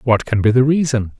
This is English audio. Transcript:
What can be the reason?